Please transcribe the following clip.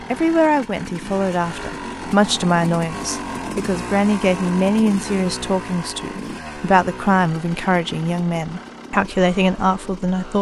Everywhere I went he followed after, much to my annoyance, because Granny gave me many and serious talkings to about the crime of encouraging young men, calculating and artful than I thought.